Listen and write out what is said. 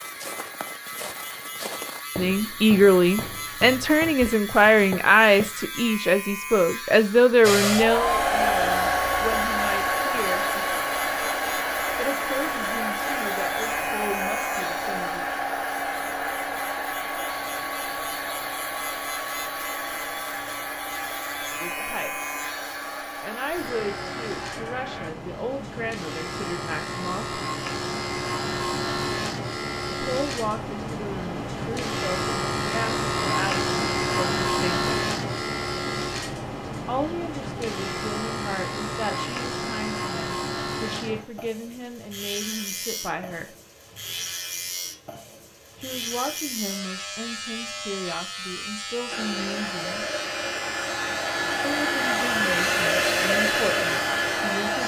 Eagerly, and turning his inquiring eyes to each as he spoke, as though there were no what he might hear. It occurred to him too that this soul must be the Trinity. With pipes. And I rode to Russia, the old grandmother, considered Maximov. Paul walked into the room. All he understood with gloomy heart was that she was kind to him, that she had forgiven him and made him sit by her. She was watching him with intense curiosity and still some amusement. Full of indignation and importance, he went to